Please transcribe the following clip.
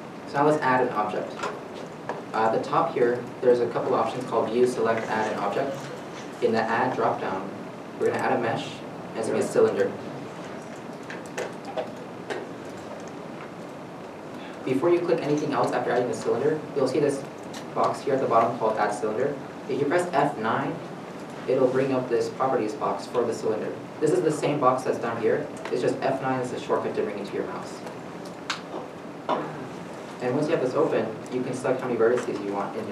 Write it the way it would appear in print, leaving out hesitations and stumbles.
So now let's add an object. At the top here, there's a couple options called View, Select, Add an Object. In the Add dropdown, we're going to add a mesh, and it's going to be a cylinder. Before you click anything else after adding the cylinder, you'll see this box here at the bottom called Add Cylinder. If you press F9, it'll bring up this properties box for the cylinder. This is the same box that's down here. It's just F9 is a shortcut to bring it to your mouse. And once you have this open, you can select how many vertices you want in here.